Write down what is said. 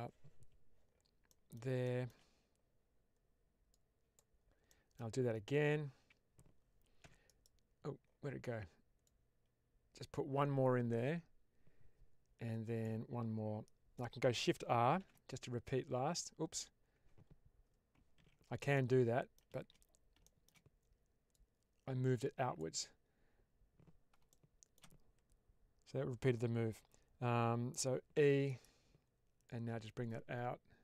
there. I'll do that again. Oh, where'd it go? Just put one more in there, and then one more. I can go Shift R just to repeat last. Oops. I can do that, but I moved it outwards. So that repeated the move. So E, and now just bring that out.